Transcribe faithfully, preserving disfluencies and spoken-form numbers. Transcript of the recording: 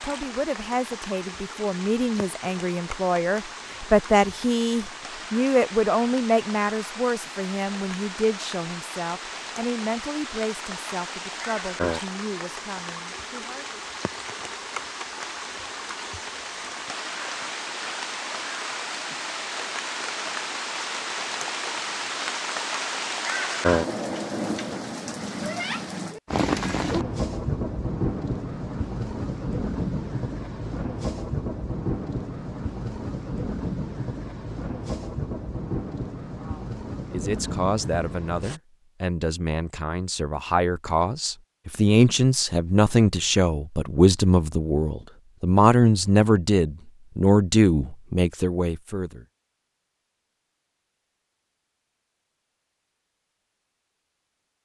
Toby would have hesitated before meeting his angry employer, but that he knew it would only make matters worse for him when he did show himself, and he mentally braced himself for the trouble which he knew was coming. Is its cause that of another? And does mankind serve a higher cause? If the ancients have nothing to show but wisdom of the world, the moderns never did, nor do, make their way further.